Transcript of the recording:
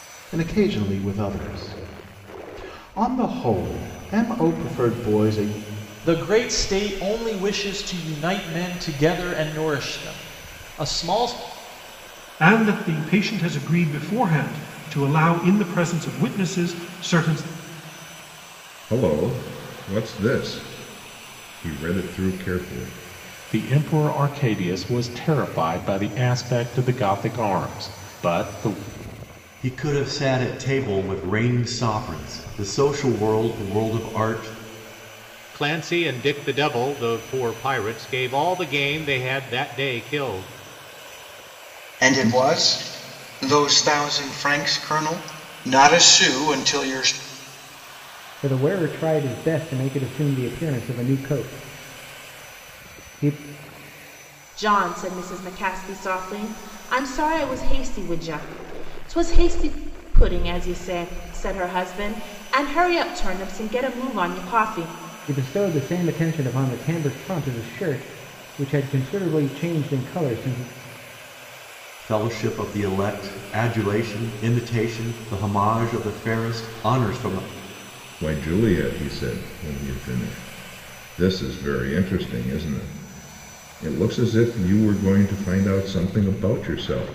and occasionally with others. On the whole, M.O. preferred boys The great state only wishes to unite men together and nourish them. And that the patient has agreed beforehand to allow in the presence of witnesses certain... Hello, what's this? He read it through carefully. The Emperor Arcadius was terrified by the aspect of the Gothic arms, but he could have sat at table with reigning sovereigns, the social world, the world of art. Clancy and Dick the Devil, the poor pirates, gave all the game they had that day killed. And it was? Those 1,000 francs, Colonel? Not a sou until you're... For the wearer tried his best to make it assume the appearance of a new coat. John, said Mrs. McCaskey softly, I'm sorry I was hasty with you. 'Twas hasty pudding, as you say, said her husband. And hurry up, Turnips, and get a move on your coffee. He bestowed the same attention upon the cambric front of his shirt, which had considerably changed in color since it... Fellowship of the elect, adulation, invitation, the homage of the fairest, honors from the... Why, Juliet, he said, when he had finished. This is very interesting, isn't it? It looks as if you were going to find out something about yourself.